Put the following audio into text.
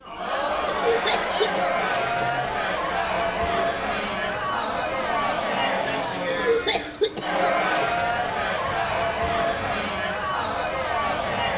(no speech)